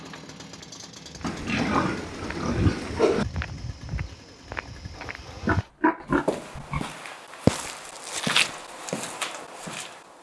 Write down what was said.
(no speech)